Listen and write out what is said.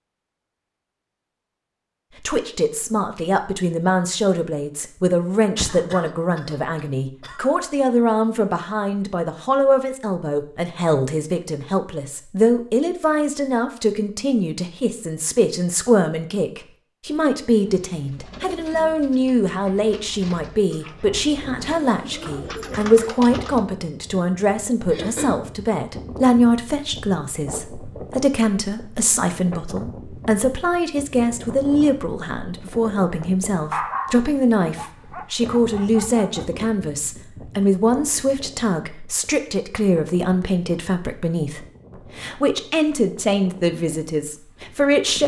twitched it smartly up between the man's shoulder blades with a wrench that won a grunt of agony, caught the other arm from behind by the hollow of its elbow, and held his victim helpless, though ill-advised enough to continue to hiss and spit and squirm and kick. She might be detained. Heaven alone knew how late she might be, but she had her latchkey and was quite competent to undress and put herself to bed. Lanyard fetched glasses, a decanter, a siphon bottle, and supplied his guest with a liberal hand before helping himself. Dropping the knife, she caught a loose edge of the canvas, and with one swift tug stripped it clear of the unpainted fabric beneath, which entertained the visitors, for it